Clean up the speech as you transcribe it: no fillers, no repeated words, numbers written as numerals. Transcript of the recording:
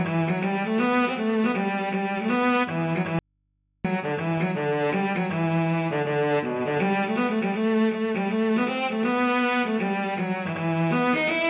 (no speech)